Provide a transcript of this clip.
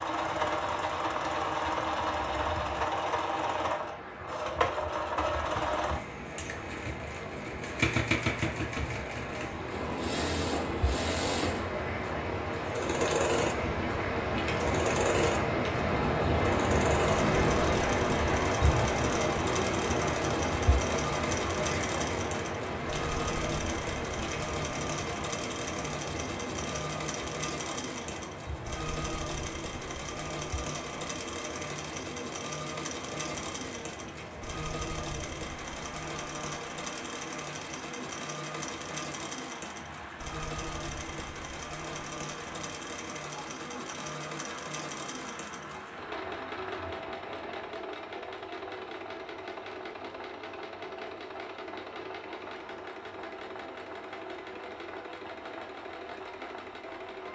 (no speech)